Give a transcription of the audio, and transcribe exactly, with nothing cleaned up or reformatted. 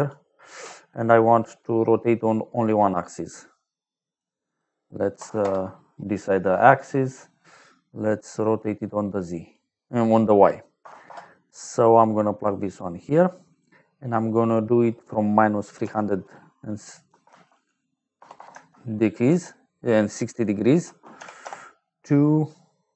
and I want to rotate on only one axis. Let's uh, decide the axis. Let's rotate it on the Z and on the Y. So I'm gonna plug this one here, and I'm gonna do it from minus three hundred degrees and sixty degrees to